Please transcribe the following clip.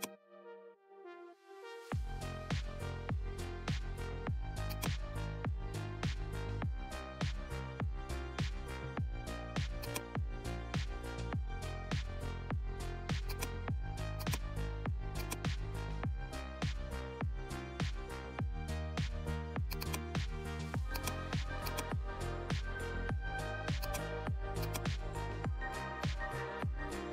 (no speech)